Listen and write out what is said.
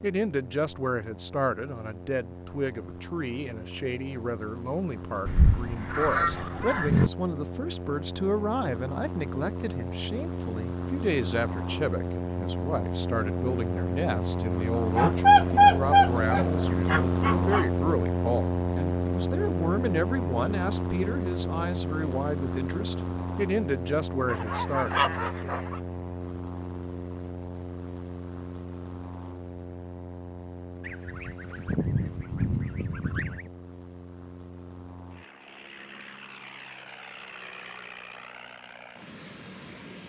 It ended just where it had started, on a dead twig of a tree in a shady, rather lonely part of the Green Forest. Redwing was one of the first birds to arrive, and I've neglected him shamefully. A few days after Chebec and his wife started building their nest in the old orchard, he dropped around as usual to a very early call. "And was there a worm in every one?" asked Peter, his eyes very wide with interest. It ended just where it had started.